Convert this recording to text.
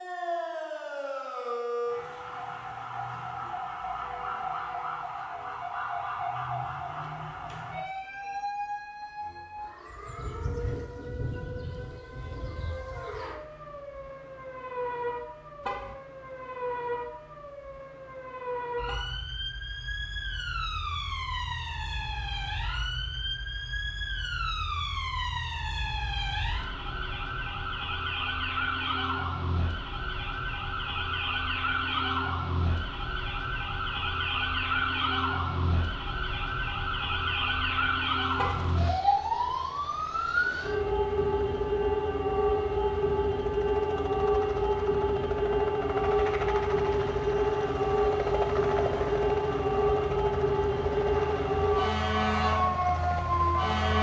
(no speech)